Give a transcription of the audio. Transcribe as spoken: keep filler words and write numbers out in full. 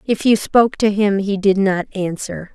If you spoke to him, he did not answer.